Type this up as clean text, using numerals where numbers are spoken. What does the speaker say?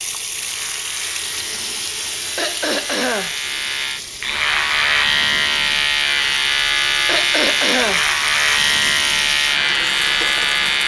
(no speech)